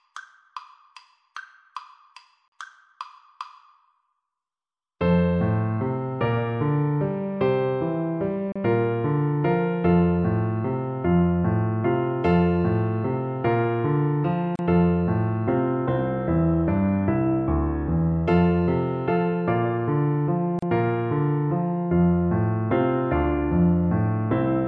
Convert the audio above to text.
(no speech)